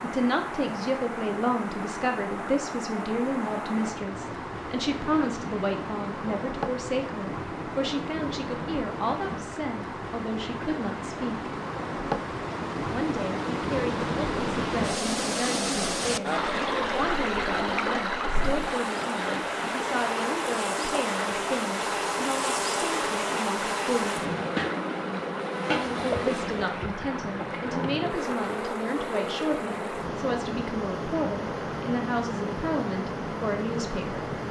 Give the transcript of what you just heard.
It did not take Giroflée long to discover that this was her dearly loved mistress, and she promised the White Fawn never to forsake her, for she found she could hear all that was said, although she could not speak. One day he carried the whole piece of bread into the garden to the fair. Wandering about in the night, still further on, he saw a young girl pale and thin, and almost fainting among the food. But this did not content him, and he made up his mind to learn to write shorthand, so as to become a reporter in the Houses of Parliament or a newspaper.